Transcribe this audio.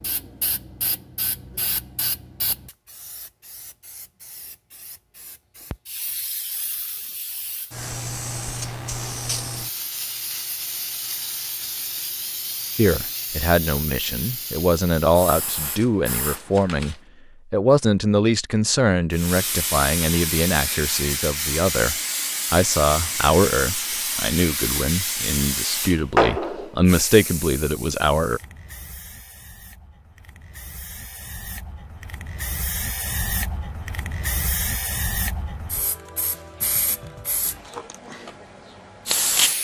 Here, it had no mission. It wasn't at all out to do any reforming. It wasn't in the least concerned in rectifying any of the inaccuracies of the other. I saw our Earth. I knew, Goodwin, indisputably, unmistakably, that it was our Earth.